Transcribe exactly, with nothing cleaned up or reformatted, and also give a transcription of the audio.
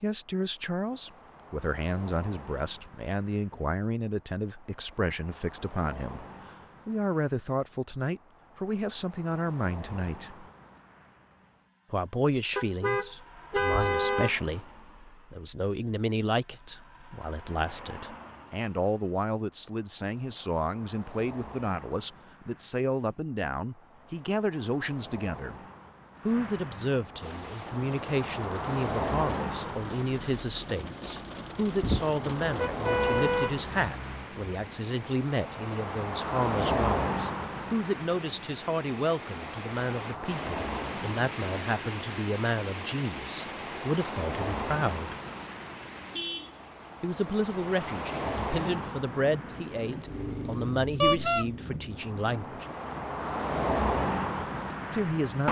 "Yes, dearest Charles?" With her hands on his breast, and the inquiring and attentive expression fixed upon him. "We are rather thoughtful tonight, for we have something on our mind tonight." To our boyish feelings, to mine especially, there was no ignominy like it, while it lasted. And all the while that Slid sang his songs and played with the Nautilus that sailed up and down, he gathered his oceans together. Who that observed him in communication with any of the farmers on any of his estates, who that saw the manner in which he lifted his hat when he accidentally met any of those farmers' wives, who that noticed his hearty welcome to the man of the people, when that man happened to be a man of genius, would have thought him proud. He was a political refugee, dependent for the bread he ate on the money he received for teaching language. "Fear he is not